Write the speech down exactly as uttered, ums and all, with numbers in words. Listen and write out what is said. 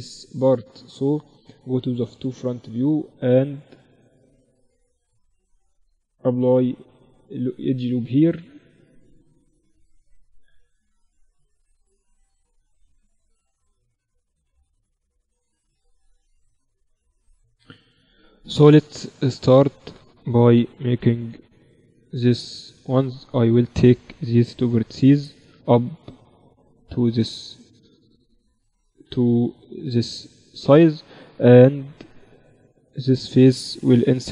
part. So go to the to front view and apply edge loop here. So let's start by making this. Once I will take these two vertices up to this to this size, and this face will insert